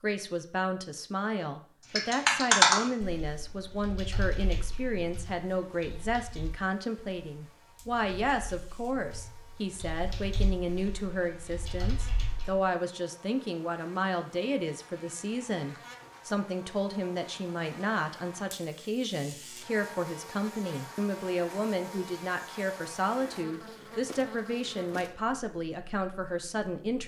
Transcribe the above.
Grace was bound to smile, but that side of womanliness was one which her inexperience had no great zest in contemplating. "Why, yes, of course," he said, wakening anew to her existence, "though I was just thinking what a mild day it is for the season." Something told him that she might not, on such an occasion, care for his company. Presumably a woman who did not care for solitude, this deprivation might possibly account for her sudden interest